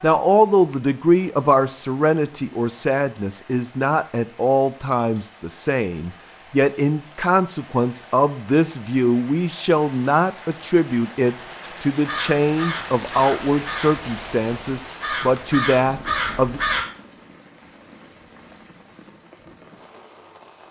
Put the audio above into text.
Now, although the degree of our serenity or sadness is not at all times the same, yet in consequence of this view we shall not attribute it to the change of outward circumstances, but to that of